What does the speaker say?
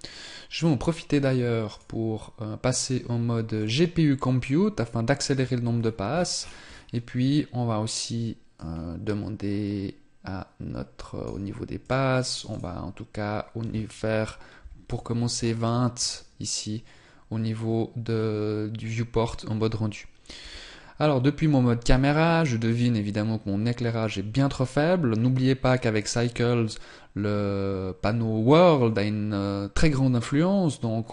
Je vais en profiter d'ailleurs pour passer en mode GPU Compute afin d'accélérer le nombre de passes. Et puis on va aussi demander à au niveau des passes, on va en tout cas faire pour commencer 20 ici au niveau du viewport en mode rendu. Alors depuis mon mode caméra, je devine évidemment que mon éclairage est bien trop faible. N'oubliez pas qu'avec Cycles, le panneau World a une très grande influence, donc